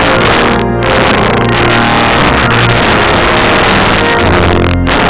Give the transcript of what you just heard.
(no speech)